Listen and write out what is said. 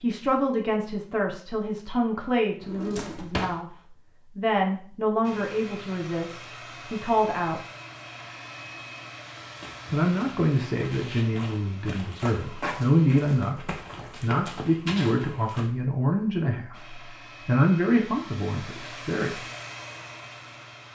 He struggled against his thirst till his tongue clave to the roof of his mouth. Then, no longer able to resist, he called out. But I'm not going to say that Janine didn't deserve it. No, indeed, I'm not. Not if you were to offer me an orange and a half. And I'm very fond of oranges. Very.